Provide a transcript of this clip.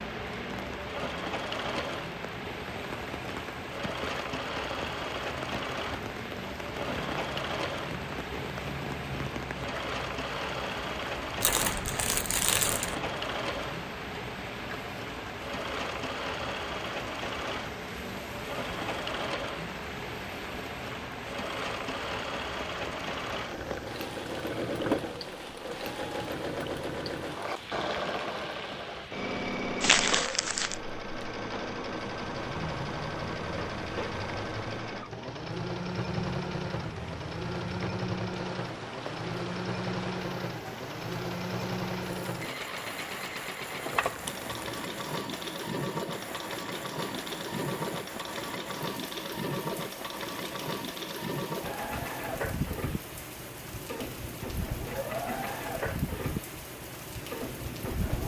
(no speech)